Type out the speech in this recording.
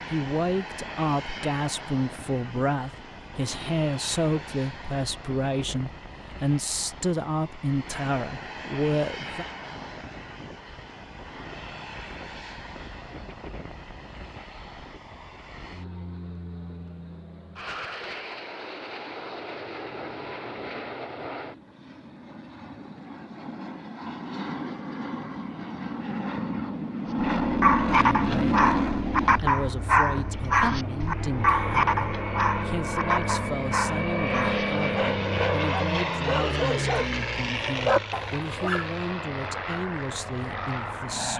He waked up gasping for breath, his hair soaked with perspiration, and stood up in terror. And was afraid of him eating him. His legs fell suddenly heavy, and a great drowsiness came upon him, when he wandered aimlessly in the